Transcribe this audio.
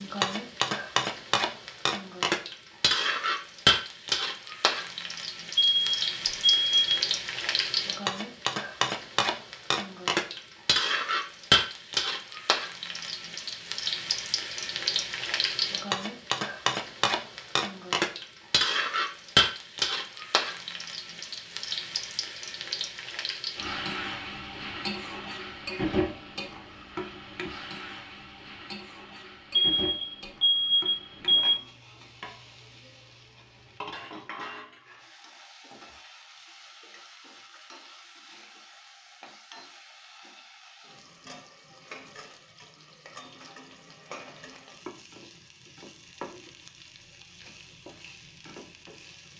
garlic and garlic. Garlic and garlic. Garlic and garlic.